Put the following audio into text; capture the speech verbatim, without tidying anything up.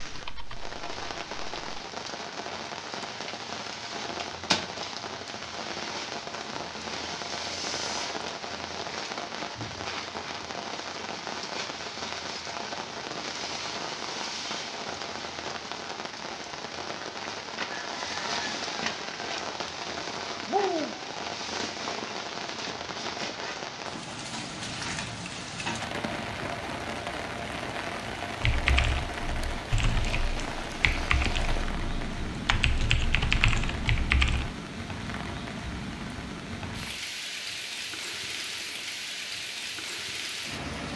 (no speech)